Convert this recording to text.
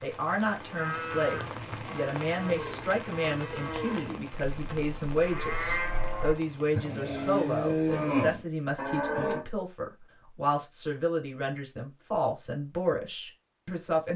They are not termed slaves, yet a man may strike a man with impunity because he pays him wages, though these wages are so low that necessity must teach them to pilfer, whilst servility renders them false and boorish.